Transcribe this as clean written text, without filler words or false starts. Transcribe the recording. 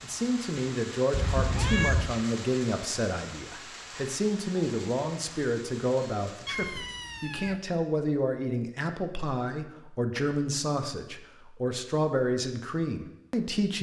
It seemed to me that George harped too much on the getting upset idea. It seemed to me the wrong spirit to go about the tripping. You can't tell whether you are eating apple pie or German sausage or strawberries and cream. They teach